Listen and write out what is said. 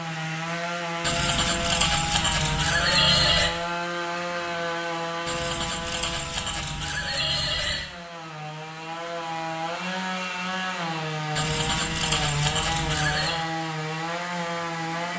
(no speech)